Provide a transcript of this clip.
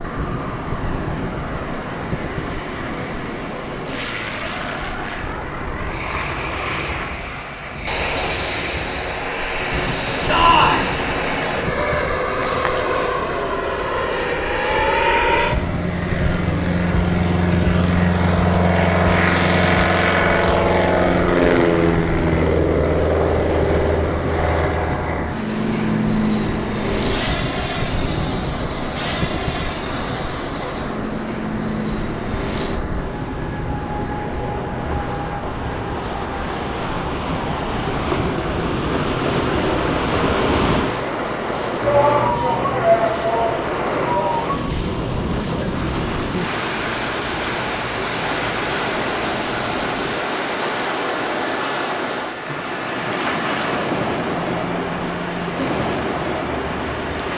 (no speech)